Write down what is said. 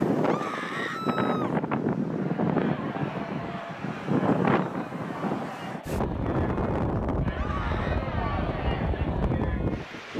(no speech)